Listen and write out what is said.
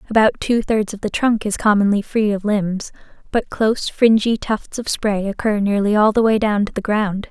About 2/3 of the trunk is commonly free of limbs, but close, fringy tufts of spray occur nearly all the way down to the ground.